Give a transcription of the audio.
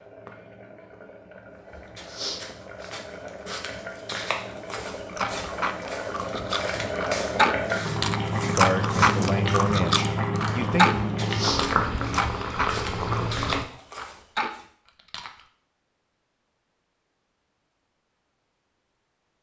Sorry, the lane going in. You think?